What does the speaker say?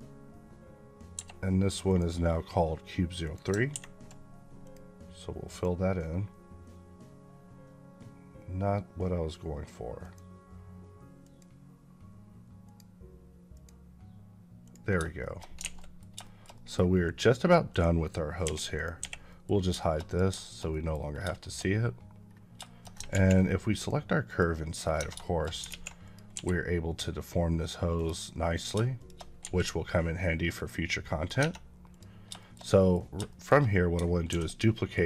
And this one is now called Cube 03. So we'll fill that in. Not what I was going for. There we go. So we're just about done with our hose here. We'll just hide this so we no longer have to see it. And if we select our curve inside, of course, we're able to deform this hose nicely, which will come in handy for future content. So from here, what I want to do is duplicate